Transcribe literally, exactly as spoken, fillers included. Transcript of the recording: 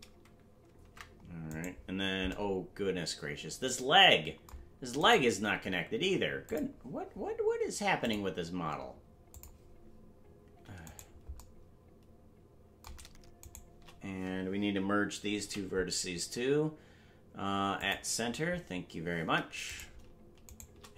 Alright, and then, oh goodness gracious, this leg! This leg is not connected either. Good, what, what, what is happening with this model? And we need to merge these two vertices too. Uh, at center, thank you very much.